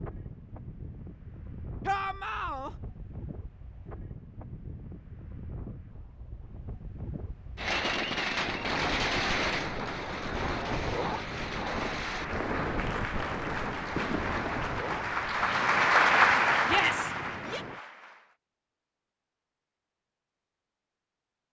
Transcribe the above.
Come on! Yes!